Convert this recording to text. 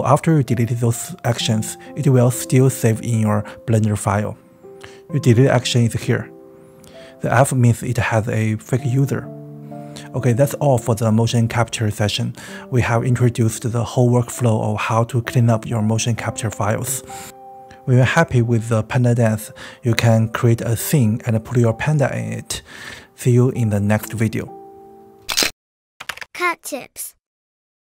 After you delete those actions, it will still save in your Blender file. Your delete action is here. The F means it has a fake user. Okay, that's all for the motion capture session. We have introduced the whole workflow of how to clean up your motion capture files. When you're happy with the panda dance, you can create a scene and put your panda in it. See you in the next video. Cut tips.